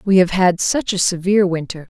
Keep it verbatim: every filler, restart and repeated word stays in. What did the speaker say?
We have had such a severe winter.